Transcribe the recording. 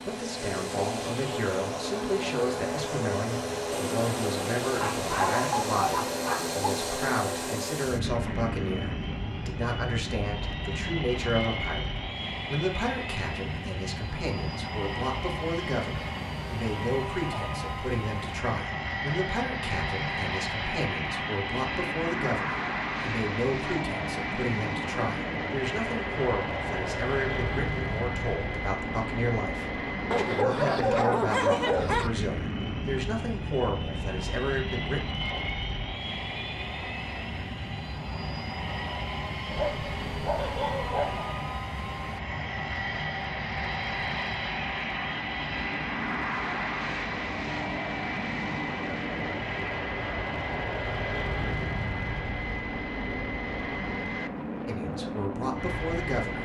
But this downfall of a hero simply shows that Esquimalt, although he was a member of the piratical body and was proud to consider himself a buccaneer, did not understand the true nature of a pirate. When the pirate captain and his companions were brought before the governor, he made no pretense of putting them to trial. When the pirate captain and his companions were brought before the governor, he made no pretense of putting them to trial. There's nothing horrible that has ever been written or told about the buccaneer life, which could not have been told about Brazil. There's nothing horrible that has ever been written. Were brought before the governor.